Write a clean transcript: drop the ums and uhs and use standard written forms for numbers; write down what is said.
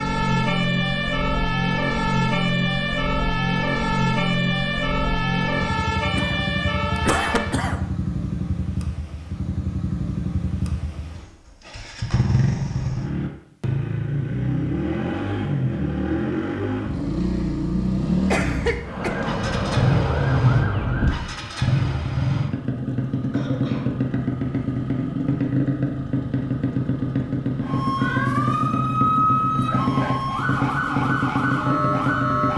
(no speech)